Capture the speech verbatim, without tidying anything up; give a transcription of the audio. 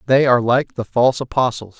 They are like the false apostles.